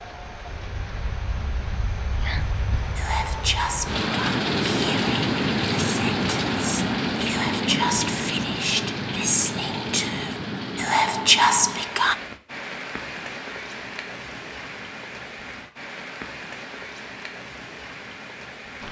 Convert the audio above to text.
You have just begun hearing the sentence. You have just finished listening to. You have just begun.